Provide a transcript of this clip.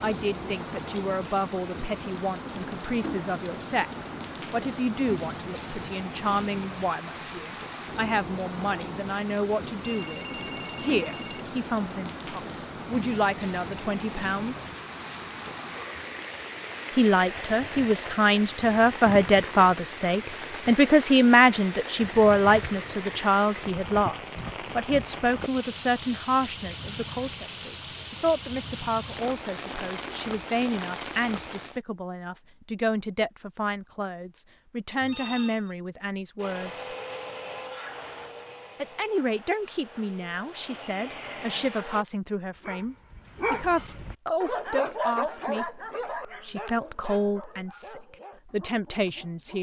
I did think that you were above all the petty wants and caprices of your sex. But if you do want to look pretty and charming, why, my dear, I have more money than I know what to do with. Here, he fumbled in his pocket. Would you like another £20? He liked her, he was kind to her for her dead father's sake, and because he imagined that she bore a likeness to the child he had lost. But he had spoken with a certain harshness of the Colchesters. He thought that Mr. Parker also supposed that she was vain enough and despicable enough to go into debt for fine clothes, returned to her memory with Annie's words. "At any rate, don't keep me now," she said, a shiver passing through her frame. "Because, oh, don't ask me." She felt cold and sick. The temptations he